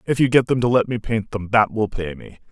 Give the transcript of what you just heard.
If you get them to let me paint them, that will pay me.